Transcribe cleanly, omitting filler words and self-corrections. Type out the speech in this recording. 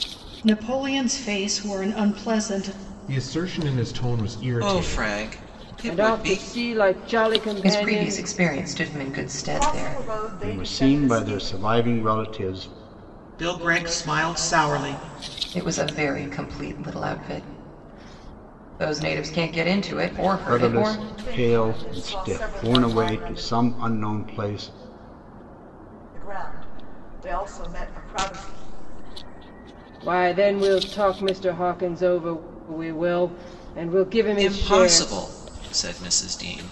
Napoleon's face wore an unpleasant... The assertion in his tone was irritating. Oh, Frank. And out to sea like jolly companions. His previous experience stood him in good stead there. They were seen by their surviving relatives. Bill Gregg smiled sourly. It was a very complete little outfit. Those natives can't get into it or hurt it more. Pale and stiff, borne away to some unknown place. The ground. They also met a crowd of... Why, then we'll talk Mr. Hawkins over, we will, and we'll give him his share. Impossible, said Mrs. Dean.